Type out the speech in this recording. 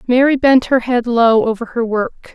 Mary bent her head low over her work.